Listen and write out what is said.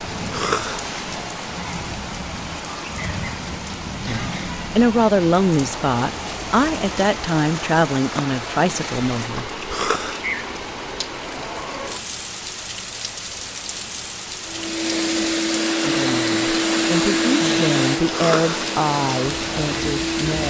In a rather lonely spot, I at that time traveling on a tricycle motor. Into each hand the Arab's eyes answered no.